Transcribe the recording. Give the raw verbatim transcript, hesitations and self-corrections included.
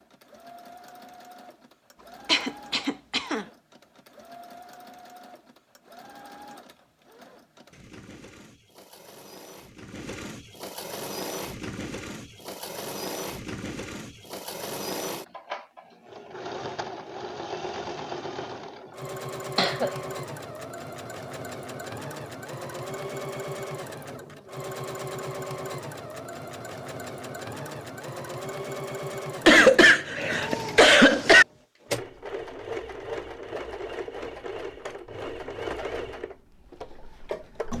(no speech)